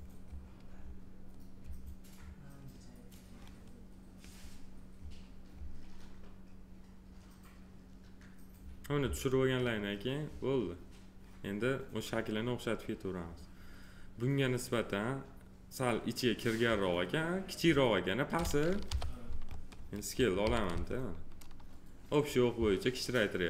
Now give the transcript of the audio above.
Uni tushirib olganlardan keyin bo'ldi. Endi o shaklini o'xshatib ketaveramiz. Bunga nisbatan sal ichiga kirganroq ekan, kichikroq ekan, pasi. Men scale olaman-da. Общий o'q bo'yicha kichraytiryapman.